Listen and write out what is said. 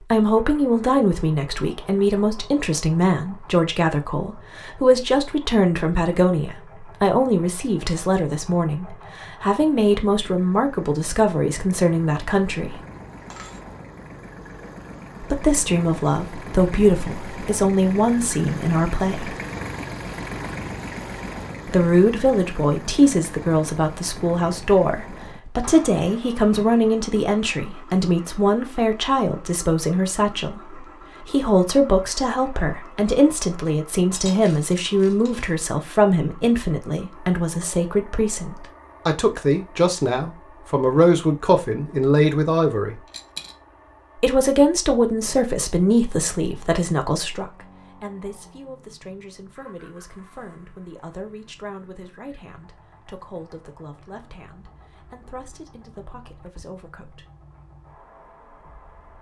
I am hoping you will dine with me next week and meet a most interesting man, George Gathercole, who has just returned from Patagonia. I only received his letter this morning, having made most remarkable discoveries concerning that country. But this dream of love, though beautiful, is only one scene in our play. The rude village boy teases the girls about the schoolhouse door, but today he comes running into the entry and meets one fair child disposing her satchel. He holds her books to help her, and instantly it seems to him as if she removed herself from him infinitely and was a sacred precinct. I took thee, just now, from a rosewood coffin inlaid with ivory. It was against a wooden surface beneath the sleeve that his knuckles struck, and this view of the stranger's infirmity was confirmed when the other reached round with his right hand, took hold of the gloved left hand, and thrust it into the pocket of his overcoat.